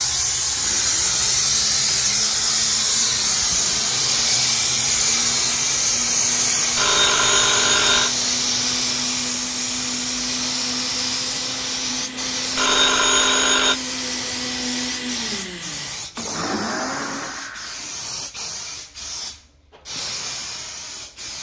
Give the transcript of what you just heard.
(no speech)